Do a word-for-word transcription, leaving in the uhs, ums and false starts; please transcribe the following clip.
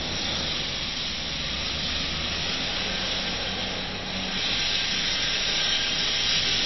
(no speech)